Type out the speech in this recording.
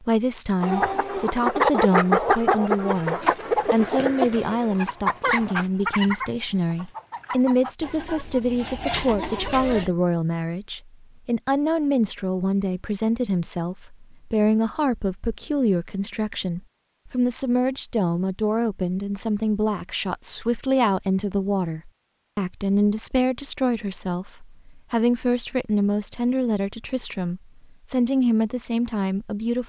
By this time, the top of the dome was quite under water, and suddenly the island stopped sinking and became stationary. In the midst of the festivities of the court which followed the royal marriage, an unknown minstrel one day presented himself, bearing a harp of peculiar construction. From the submerged dome a door opened and something black shot swiftly out into the water. And in despair destroyed herself, having first written a most tender letter to Tristram, sending him at the same time a beautiful